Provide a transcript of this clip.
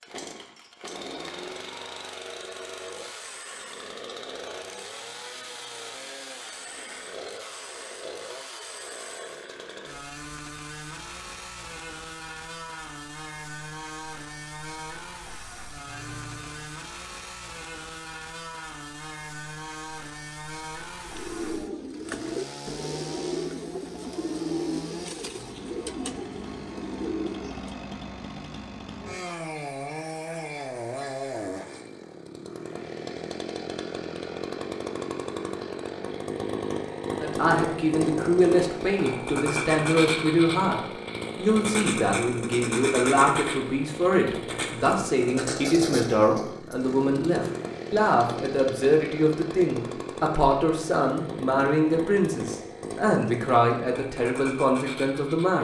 I have given the cruelest pain to this tenderest little heart. You'll see that we'll give you a lakh of rupees for it. Thus saying, he dismissed her, and the woman left. Laughed at the absurdity of the thing, a potter's son marrying a princess, and we cried at the terrible consequence of the marriage.